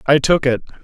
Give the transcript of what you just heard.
I took it.